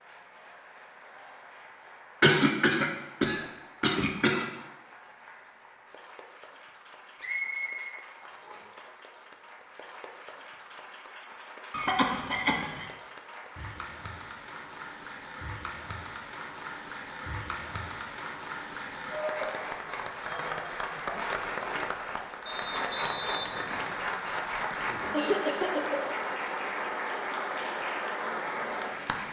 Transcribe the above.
(no speech)